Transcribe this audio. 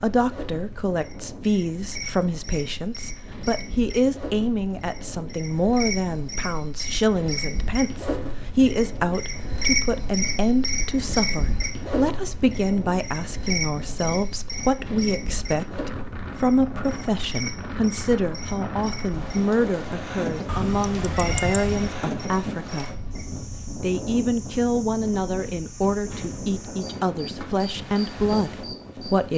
A doctor collects fees from his patients, but he is aiming at something more than pounds, shillings, and pence. He is out to put an end to suffering. Let us begin by asking ourselves what we expect from a profession. Consider how often murder occurs among the barbarians of Africa. They even kill one another in order to eat each other's flesh and blood. What